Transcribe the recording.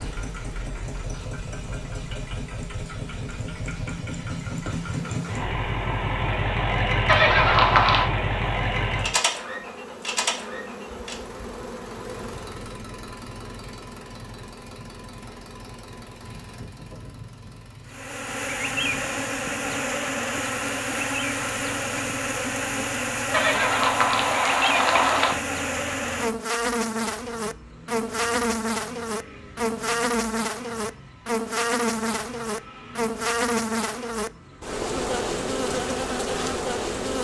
(no speech)